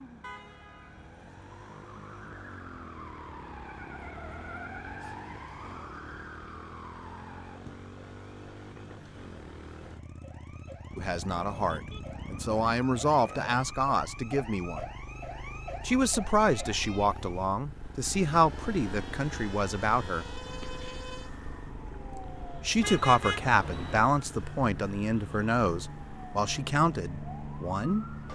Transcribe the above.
Who has not a heart, and so I am resolved to ask Oz to give me one. She was surprised as she walked along to see how pretty the country was about her. She took off her cap and balanced the point on the end of her nose while she counted 1,